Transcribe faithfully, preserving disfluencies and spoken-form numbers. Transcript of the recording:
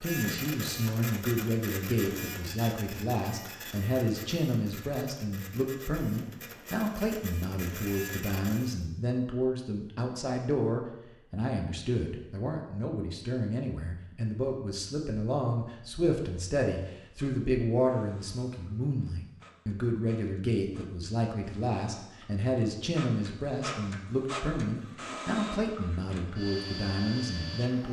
King received snoring a big regular gait that was likely to last, and had his chin on his breast and looked firmly. Now Clayton nodded towards the diamonds and then towards the outside door, and I understood. There weren't nobody stirring anywhere, and the boat was slipping along, swift and steady, through the big water and the smoky moonlight. A good regular gait that was likely to last, and had his chin on his breast and looked firmly. Now Clayton nodded towards the diamonds and then towards